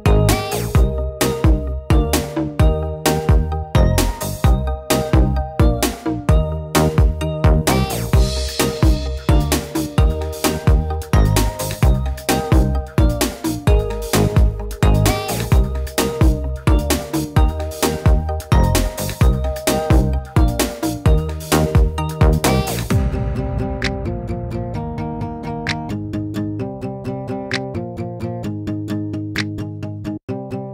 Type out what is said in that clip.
(no speech)